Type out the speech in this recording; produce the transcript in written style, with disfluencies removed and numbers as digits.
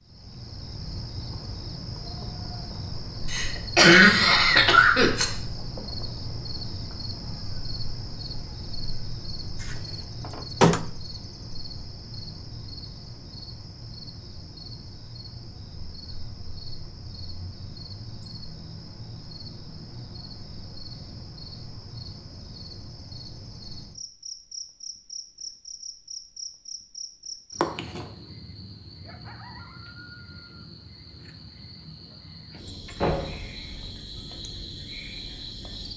(no speech)